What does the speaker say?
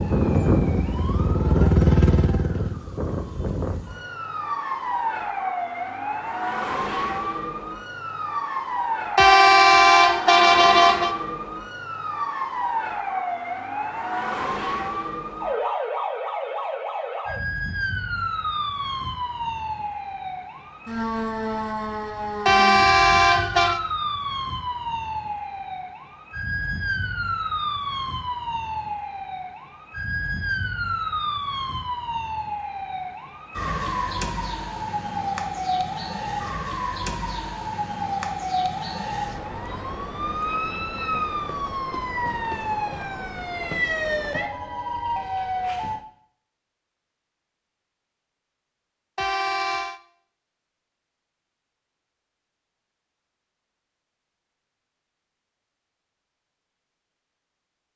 (no speech)